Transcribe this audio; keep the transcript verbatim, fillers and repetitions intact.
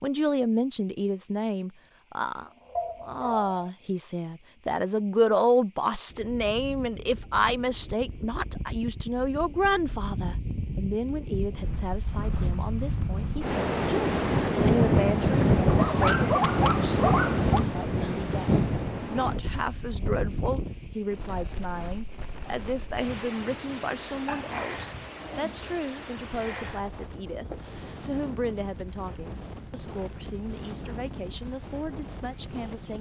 When Julia mentioned Edith's name, "Ah, ah," he said, "that is a good old Boston name, and if I mistake not, I used to know your grandfather." And then when Edith had satisfied him on this point, he turned to Julia, and in a bantering way spoke of the snow she had that windy day. "Not half as dreadful," he replied, smiling, "as if they had been written by someone else." "That's true," interposed the placid Edith, to whom Brenda had been talking. The school pursuing the Easter vacation, the four did much canvassing